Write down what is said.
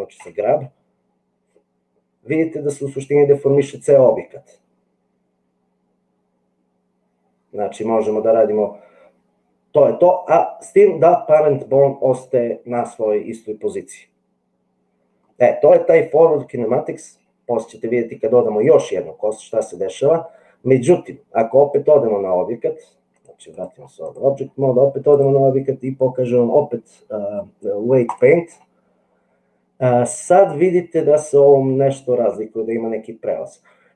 znači za grab, vidite da se u suštini deformiše ceo objekat. Znači možemo da radimo, to je to, a s tim da parent bone ostaje na svojoj istoj poziciji. To je taj forward kinematics, posle ćete vidjeti kad dodamo još jednu kost šta se dešava. Međutim, ako opet odemo na objekat, znači vratimo se od object mode, opet odemo na objekat i pokažemo opet weight paint, sad vidite da se ovom nešto razlikuje, da ima neki prelaz.